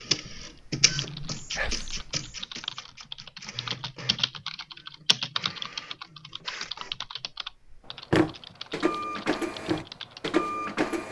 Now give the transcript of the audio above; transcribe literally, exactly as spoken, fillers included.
(no speech)